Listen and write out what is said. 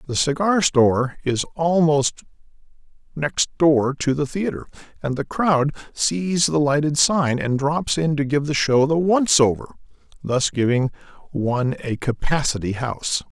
The cigar store is almost next door to the theater, and the crowd sees the lighted sign and drops in to give the show the once-over, thus giving one a capacity house.